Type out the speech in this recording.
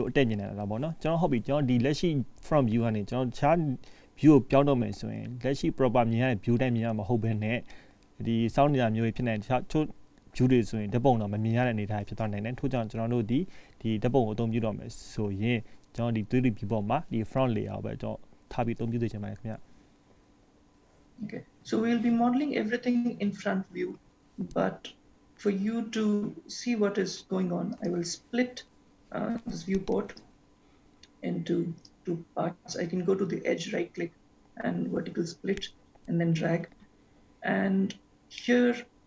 တက်နေတယ်ပေါ့နော်ကျွန်တော်ဟုတ်ပြီကျွန်တော်ဒီလက်ရှိ front view ကနေကျွန်တော်တခြား view ကိုပြောင်းတော့မယ်ဆိုရင်လက်ရှိ proper မြင်ရတဲ့ view တိုင်းမြင်ရမှာမဟုတ်ဘဲနဲ့ဒီစောင်းနေတာမျိုးဖြစ်နေတခြားချို့ view တွေဆိုရင်ဓာတ်ပုံတော့မမြင်ရတဲ့အနေအထားဖြစ်သွားနိုင်တယ်ထို့ကြောင့်ကျွန်တော်တို့ဒီဓာတ်ပုံကိုအသုံးပြုတော့မယ်ဆိုရင်ကျွန်တော်ဒီ 3D view ပေါ်မှာဒီ front layer ကိုပဲကျွန်တော်ထားပြီးအသုံးပြုသေးချင်ပါတယ်ခင်ဗျ Okay so we'll be modeling everything in front view but for you to see what is going on I will split this viewport into 2 parts I can go to the edge right click and vertical split and then drag and here